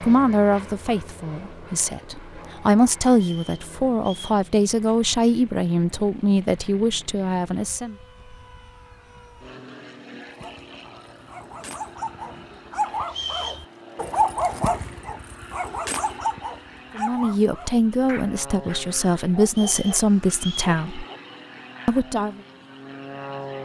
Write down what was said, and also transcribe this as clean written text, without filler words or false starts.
"Commander of the Faithful," he said, "I must tell you that 4 or 5 days ago Shai Ibrahim told me that he wished to have an assembly." The money you obtain, go and establish yourself in business in some distant town. I would dive